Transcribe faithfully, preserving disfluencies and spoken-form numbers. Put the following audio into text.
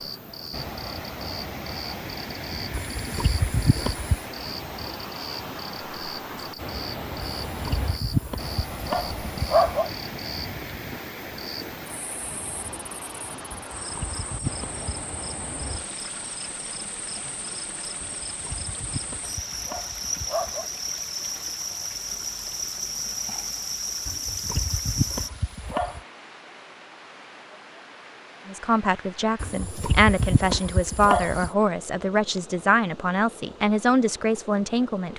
His compact with Jackson, and a confession to his father or Horace of the wretch's design upon Elsie, and his own disgraceful entanglement